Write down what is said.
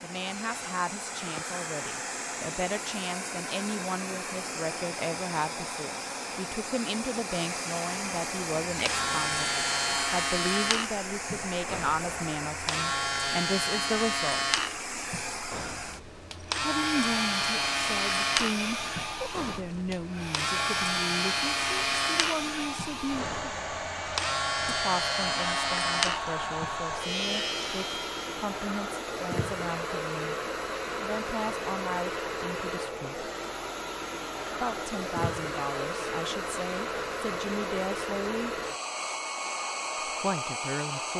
The man has had his chance already, a better chance than anyone with his record ever had before. We took him into the bank knowing that he was an ex-convict, but believing that we could make an honest man of him, and this is the result. Having learned to excel the queen, are there no means of giving a little sense to the one who is so beautiful? He paused for an instant on the threshold for a single, quick, comprehensive glance around the room, and then passed on out into the street. About $10,000, I should say, said Jimmie Dale slowly. Quite a girl.